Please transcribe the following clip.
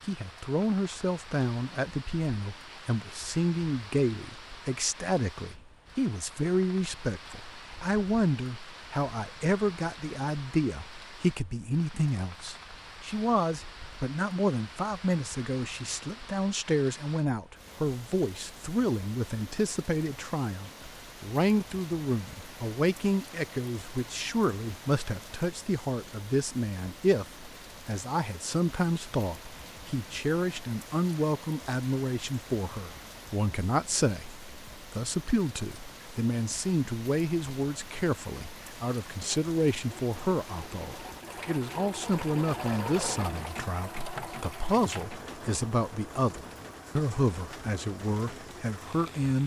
He had thrown herself down at the piano and was singing gaily, ecstatically. He was very respectful. I wonder how I ever got the idea he could be anything else. She was, but not more than 5 minutes ago she slipped downstairs and went out. Her voice, thrilling with anticipated triumph, rang through the room, awaking echoes which surely must have touched the heart of this man if, as I had sometimes thought, he cherished an unwelcome admiration for her. One cannot say. Thus appealed to, the man seemed to weigh his words carefully, out of consideration for her, I thought. It is all simple enough on this side of the trap. The puzzle is about the other. Her hoover, as it were, had her end